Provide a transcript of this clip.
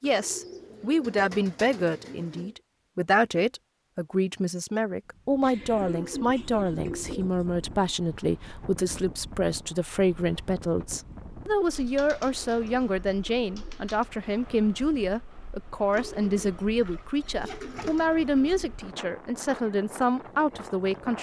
Yes, we would have been beggared, indeed, without it, agreed Mrs. Merrick. "Oh, my darlings," he murmured passionately, with his lips pressed to the fragrant petals. Mother was a year or so younger than Jane, and after him came Julia, a coarse and disagreeable creature, who married a music teacher and settled in some out-of-the-way country